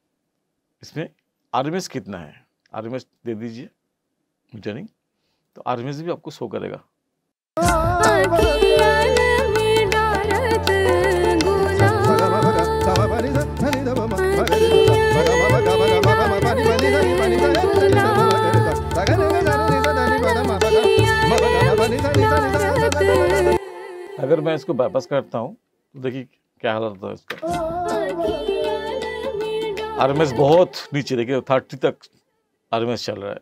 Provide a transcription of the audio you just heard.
इसमें RMS कितना है, RMS दे दीजिए मीटरिंग, तो RMS भी आपको शो करेगा। अगर मैं इसको बाईपास करता हूँ तो देखिए क्या हालत होता है इसका। RMS बहुत नीचे, देखिए 30 तक RMS चल रहा है।